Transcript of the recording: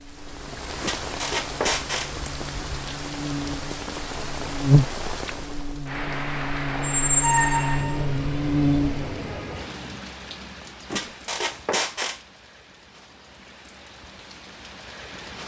(no speech)